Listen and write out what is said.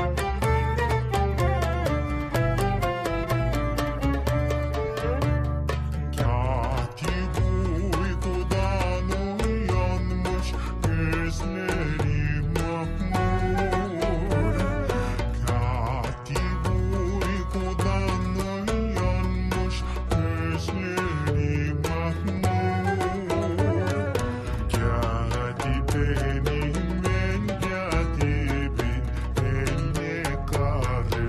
(no speech)